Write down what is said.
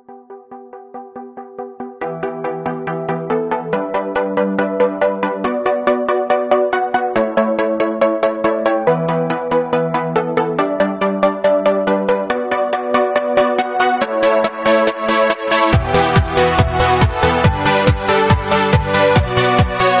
(no speech)